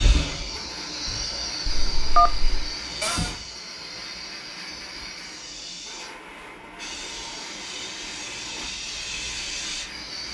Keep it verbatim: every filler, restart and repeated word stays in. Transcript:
(no speech)